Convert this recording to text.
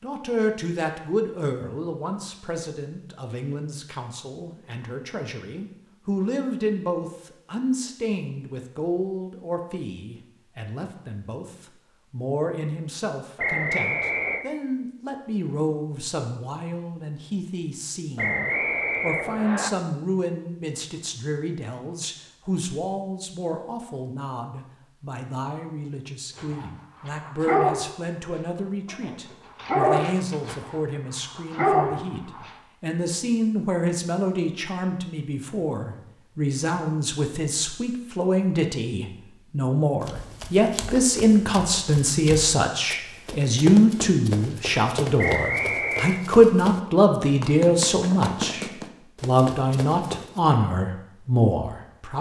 Daughter to that good Earl, once President of England's Council and her Treasury, who lived in both unstained with gold or fee, and left them both more in himself content, then let me rove some wild and heathy scene, or find some ruin midst its dreary dells, whose walls more awful nod by thy religious gleam. Blackbird has fled to another retreat, where the hazels afford him a screen from the heat, and the scene where his melody charmed me before resounds with his sweet flowing ditty no more. Yet this inconstancy is such as you too shalt adore. I could not love thee, dear, so much, loved I not honor more.